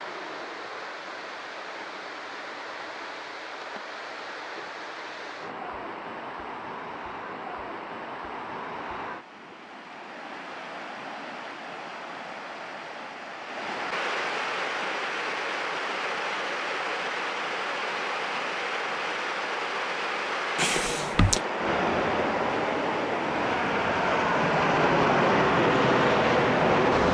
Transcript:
(no speech)